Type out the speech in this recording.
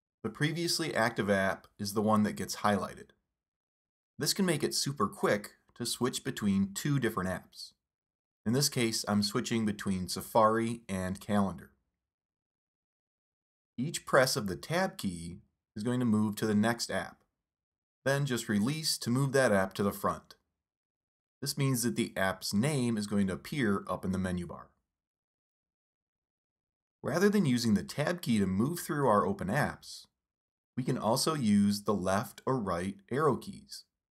The previously active app is the one that gets highlighted. This can make it super quick to switch between two different apps. In this case, I'm switching between Safari and Calendar. Each press of the Tab key is going to move to the next app. Then just release to move that app to the front. This means that the app's name is going to appear up in the menu bar. Rather than using the Tab key to move through our open apps, we can also use the left or right arrow keys